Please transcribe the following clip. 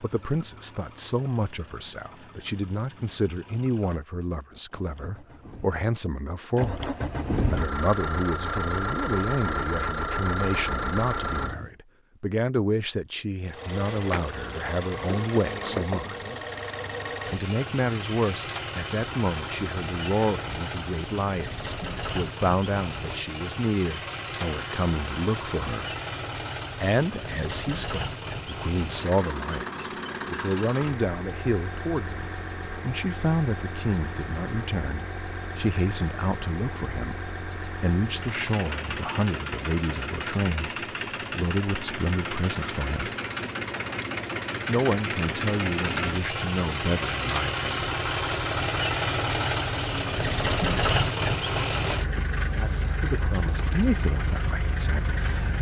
But the princess thought so much of herself that she did not consider any one of her lovers clever or handsome enough for her, and her mother, who was really angry at her determination not to be married, began to wish that she had not allowed her to have her own way so long. And to make matters worse, at that moment she heard the roaring of the great lions, who had found out that she was near and were coming to look for her. And as he spoke, the queen saw the lions, which were running down a hill toward them. When she found that the king did not return, she hastened out to look for him, and reached the shore with 100 of the ladies of her train, loaded with splendid presents for him. No one can tell you what you wish to know better than I, princess. I could have promised anything without my consent.